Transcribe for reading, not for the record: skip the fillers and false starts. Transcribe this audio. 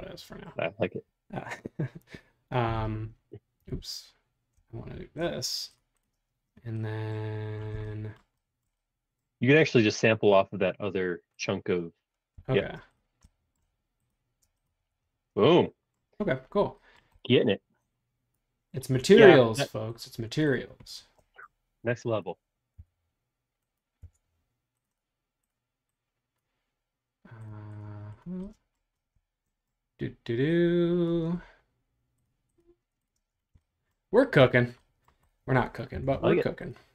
it is for now. I like it. Oops. I want to do this. And then you could actually just sample off of that other chunk of. Okay. Yeah. Boom. Okay, cool. Getting it. It's materials, folks. It's materials. Next level. We're cooking. We're not cooking, but we're cooking.